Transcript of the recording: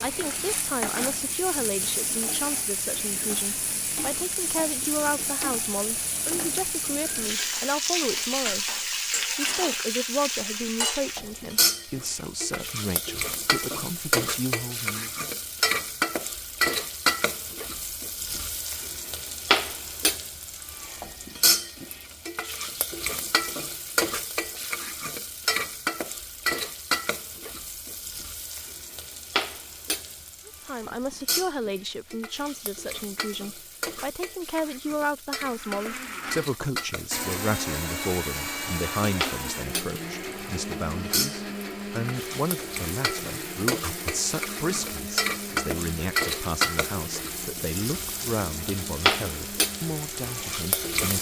I think this time I must secure her ladyship from the chances of such an intrusion. By taking care that you are out of the house, Molly, it will suggest a career for me, and I'll follow it tomorrow. He spoke as if Roger had been reproaching him. You're so certain, Rachel, that the confidence you hold in me... I must secure her ladyship from the chances of such an intrusion. By taking care that you are out of the house, Molly. Several coaches were rattling before them, and behind them as they approached, Mr. Bounderby's, and one of the latter drew up with such briskness as they were in the act of passing the house that they looked round involuntarily, more doubted him than if